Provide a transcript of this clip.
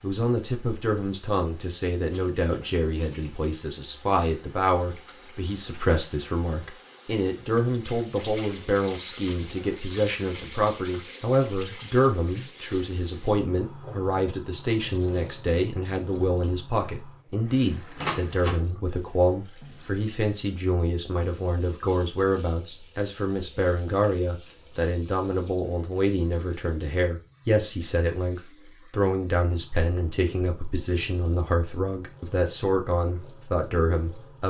It was on the tip of Durham's tongue to say that no doubt Jerry had been placed as a spy at the Bower, but he suppressed this remark. In it, Durham told the whole of Beryl's scheme to get possession of the property. However, Durham, true to his appointment, arrived at the station the next day and had the will in his pocket. "Indeed," said Durham, with a qualm, for he fancied Julius might have learned of Gore's whereabouts. As for Miss Berengaria, that indomitable old lady never turned a hair. "Yes," he said at length, throwing down his pen and taking up a position on the hearth rug. "Of that sort on," thought Durham,